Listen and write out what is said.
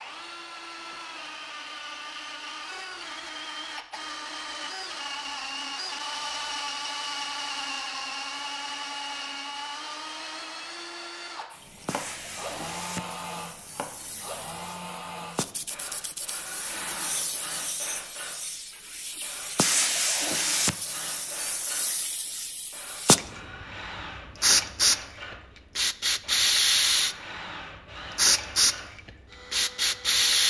(no speech)